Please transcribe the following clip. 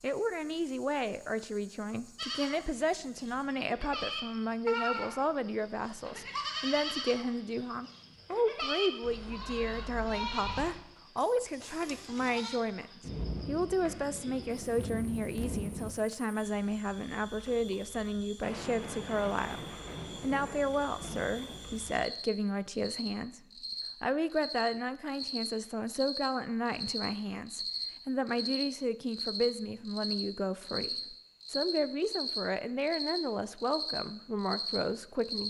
It were an easy way, Archie rejoined, to get in possession to nominate a puppet from among the nobles already your vassals, and then to get him to do harm. Oh, bravely, you dear, darling papa. Always contriving for my enjoyment. He will do his best to make your sojourn here easy until such time as I may have an opportunity of sending you by ship to Carlisle. And now farewell, sir, he said, giving Archie his hand. I regret that an unkind chance has thrown so gallant a knight into my hands, and that my duty to the king forbids me from letting you go free. Some good reason for it, and they are nonetheless welcome, remarked Rose, quickening